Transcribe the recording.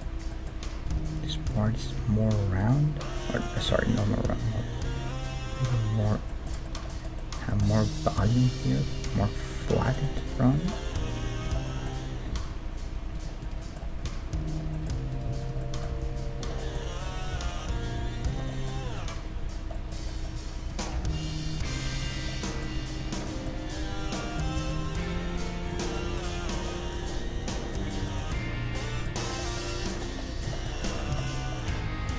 This part is more round, or sorry, no more round, have more volume here, more flat at the front.